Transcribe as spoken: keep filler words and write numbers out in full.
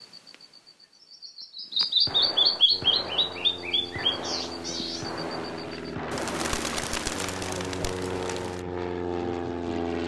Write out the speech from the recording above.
(no speech)